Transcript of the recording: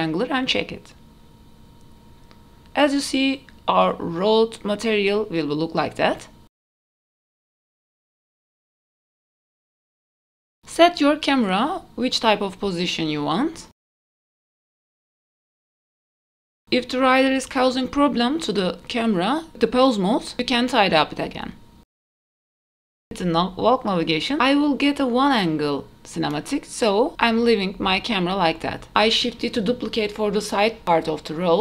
Wrangler and check it. As you see, our rolled material will look like that. Set your camera which type of position you want. If the rider is causing problem to the camera, the pose mode, you can tidy up it again. With the walk navigation, I will get a one angle cinematic, so I'm leaving my camera like that. I shift it to duplicate for the side part of the roll.